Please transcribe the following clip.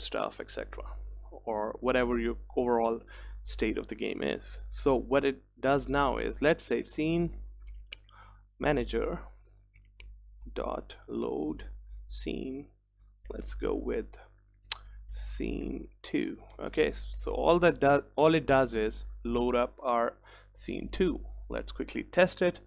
stuff, etc., or whatever your overall state of the game is. So what it does now is, let's say scene manager dot load scene, let's go with scene 2. okay, so all it does is load up our scene 2. Let's quickly test it.